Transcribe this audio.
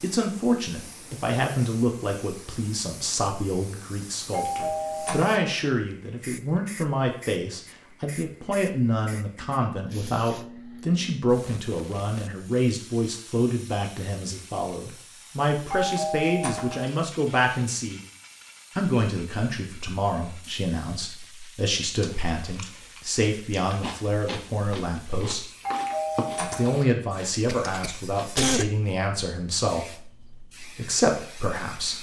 It's unfortunate if I happen to look like what pleased some soppy old Greek sculptor, but I assure you that if it weren't for my face, I'd be a quiet nun in the convent without... Then she broke into a run, and her raised voice floated back to him as it followed. My precious babes, which I must go back and see. I'm going to the country for tomorrow, she announced, as she stood panting, safe beyond the flare of the corner lamppost. It's the only advice he ever asked without dictating the answer himself. Except, perhaps,